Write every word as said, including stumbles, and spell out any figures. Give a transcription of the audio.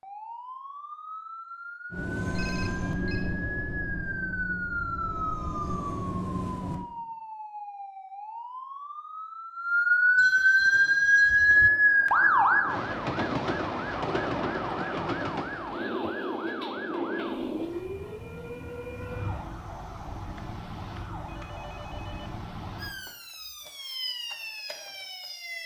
(no speech)